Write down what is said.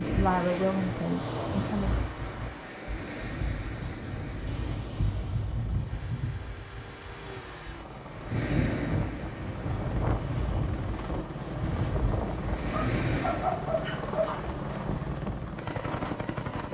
Lyra Willington, incoming.